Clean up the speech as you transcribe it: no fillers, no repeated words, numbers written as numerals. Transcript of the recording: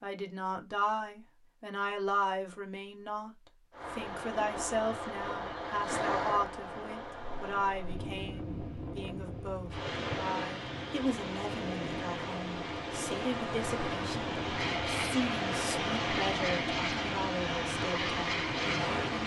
I did not die, and I alive remain not. Think for thyself now, hast thou aught of wit, what I became, being of both deprived. It was 11 when they got home, sated with dissipation, exceeding sweet pleasure of talking all over his stable time.